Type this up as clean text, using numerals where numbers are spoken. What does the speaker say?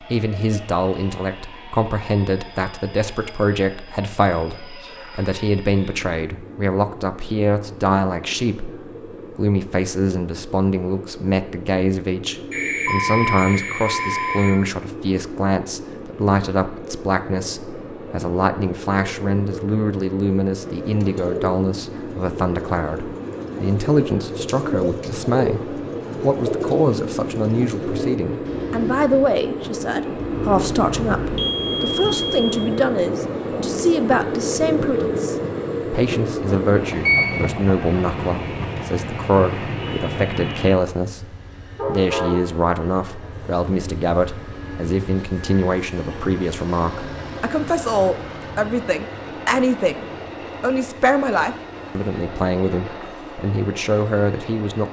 Even his dull intellect comprehended that the desperate project had failed, and that he had been betrayed. "We are locked up here to die like sheep." Gloomy faces and desponding looks met the gaze of each, and sometimes across this gloom shot a fierce glance that lighted up its blackness, as a lightning flash renders luridly luminous the indigo dullness of a thundercloud. The intelligence struck her with dismay. What was the cause of such an unusual proceeding? "And by the way," she said, half starting up, "the first thing to be done is to see about this same Prudence." "Patience is a virtue, most noble knuckler," says the crow, with affected carelessness. "There she is, right enough," growled Mr. Gabbett, as if in continuation of a previous remark. "I confess all, everything, anything. Only spare my life," evidently playing with him, and he would show her that he was not